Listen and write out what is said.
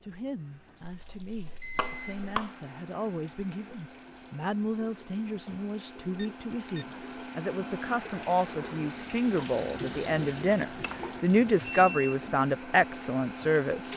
To him, as to me, the same answer had always been given. Mademoiselle Stangerson was too weak to receive us. As it was the custom also to use finger bowls at the end of dinner, the new discovery was found of excellent service.